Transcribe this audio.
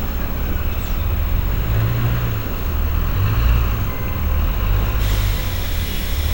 (no speech)